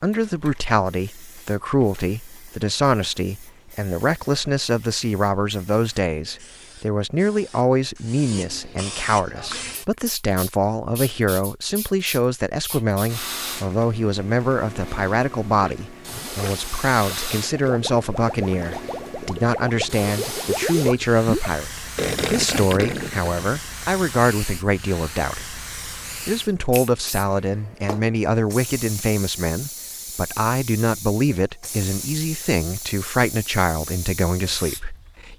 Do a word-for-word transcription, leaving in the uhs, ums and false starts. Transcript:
Under the brutality, the cruelty, the dishonesty, and the recklessness of the sea robbers of those days, there was nearly always meanness and cowardice. But this downfall of a hero simply shows that Esquemeling, although he was a member of the piratical body and was proud to consider himself a buccaneer, did not understand the true nature of a pirate. This story, however, I regard with a great deal of doubt. It has been told of Saladin and many other wicked and famous men, but I do not believe it is an easy thing to frighten a child into going to sleep.